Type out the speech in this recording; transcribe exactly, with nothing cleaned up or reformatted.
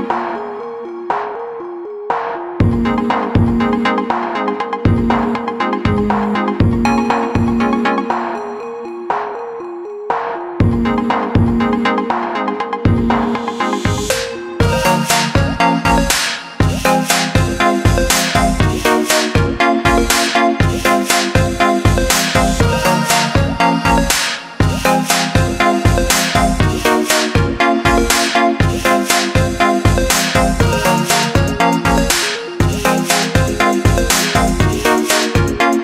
(no speech)